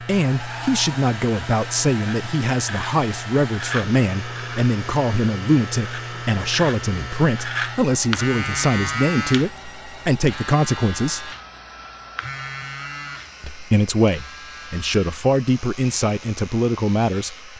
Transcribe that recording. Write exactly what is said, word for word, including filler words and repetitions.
And he should not go about saying that he has the highest reverence for a man and then call him a lunatic and a charlatan in print, unless he is willing to sign his name to it and take the consequences. In its way, and showed a far deeper insight into political matters